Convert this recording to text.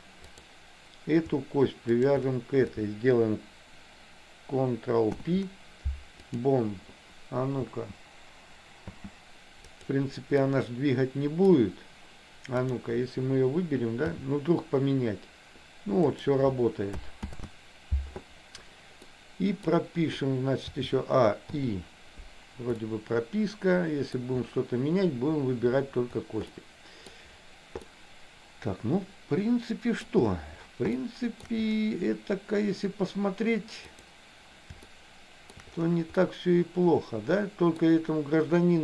Эту кость привяжем к этой. Сделаем Ctrl-P. Бон. А ну-ка. В принципе, она же двигать не будет. А ну-ка, если мы ее выберем, да? Ну, вдруг поменять. Ну, вот, все работает. И пропишем, значит, еще И. Вроде бы прописка. Если будем что-то менять, будем выбирать только кости. Так, ну, в принципе, что? В принципе, это, если посмотреть, то не так все и плохо, да? Только этому гражданину